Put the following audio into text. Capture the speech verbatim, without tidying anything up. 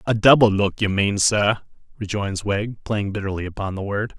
"A double look, you mean, sir," rejoins Wegg, playing bitterly upon the word.